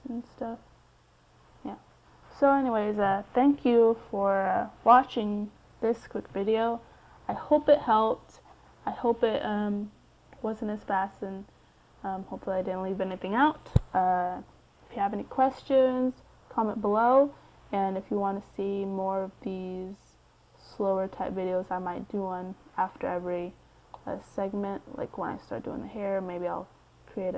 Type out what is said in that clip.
and stuff. Yeah. So anyways, thank you for watching this quick video. I hope it helped. I hope it wasn't as fast, and hopefully I didn't leave anything out. If you have any questions, comment below, and if you want to see more of these slower type videos, I might do one after every segment. Like when I start doing the hair, maybe I'll create